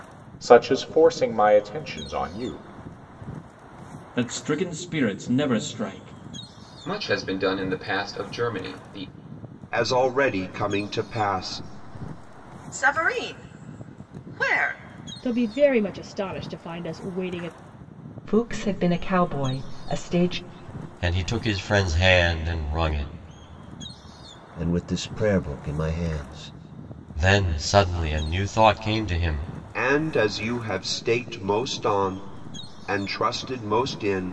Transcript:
such as forcing my attentions on you. But stricken spirits never strike. Much has been done in the past of Germany, as already coming to pass. Severine! Where? They'll be very much astonished to find us waiting at... Fuchs had been a cowboy, a stage... And he took his friend's hand and wrung it. And with this prayer book in my hands. Then, suddenly, a new thought came to him. And as you have staked most on, and trusted most in,